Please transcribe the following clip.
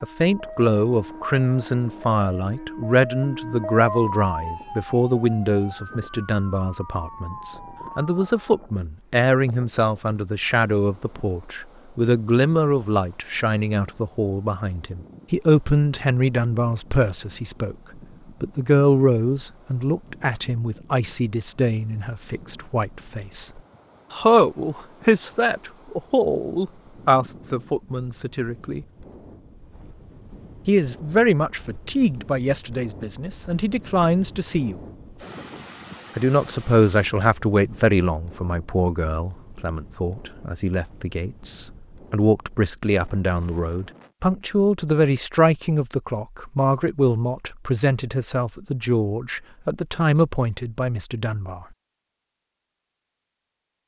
A faint glow of crimson firelight reddened the gravel drive before the windows of Mr. Dunbar's apartments, and there was a footman airing himself under the shadow of the porch, with a glimmer of light shining out of the hall behind him. He opened Henry Dunbar's purse as he spoke, but the girl rose and looked at him with icy disdain in her fixed white face. "Oh, is that all?" asked the footman satirically. "He is very much fatigued by yesterday's business, and he declines to see you." "I do not suppose I shall have to wait very long for my poor girl," Clement thought, as he left the gates and walked briskly up and down the road. Punctual to the very striking of the clock, Margaret Wilmot presented herself at the George at the time appointed by Mr. Dunbar.